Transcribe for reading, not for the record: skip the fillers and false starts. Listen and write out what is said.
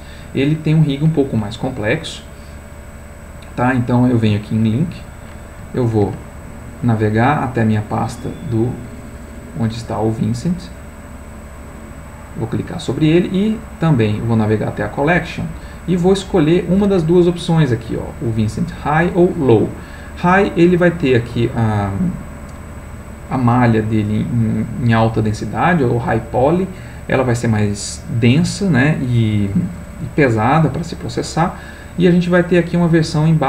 ele tem um rig um pouco mais complexo, tá? Então eu venho aqui em link, eu vou navegar até a minha pasta onde está o Vincent, vou clicar sobre ele e também vou navegar até a collection e vou escolher uma das duas opções aqui, ó, o Vincent High ou Low. High, ele vai ter aqui a malha dele em alta densidade, ou High Poly, ela vai ser mais densa, né, e pesada para se processar, e a gente vai ter aqui uma versão em